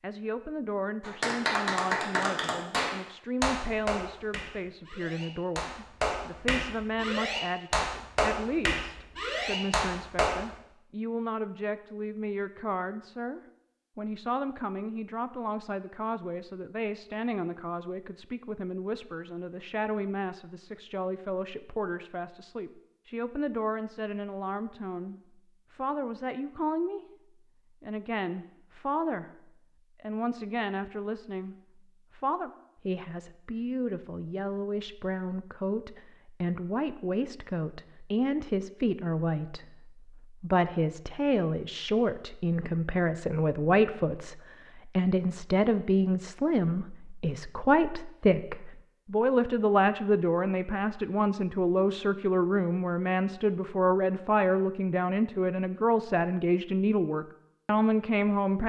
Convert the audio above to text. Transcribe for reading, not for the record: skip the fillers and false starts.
As he opened the door and pursuant to the nod from Lightwood, an extremely pale and disturbed face appeared in the doorway. The face of a man much agitated. "At least," said Mr. Inspector, "you will not object to leave me your card, sir?" When he saw them coming, he dropped alongside the causeway so that they, standing on the causeway, could speak with him in whispers under the shadowy mass of the 6 Jolly Fellowship porters fast asleep. She opened the door and said in an alarmed tone, "Father, was that you calling me?" And again, "Father!" And once again, after listening, "Father!" He has a beautiful yellowish-brown coat and white waistcoat, and his feet are white. But his tail is short in comparison with Whitefoot's, and instead of being slim, is quite thick. Boy lifted the latch of the door, and they passed at once into a low circular room where a man stood before a red fire looking down into it, and a girl sat engaged in needlework. The gentleman came home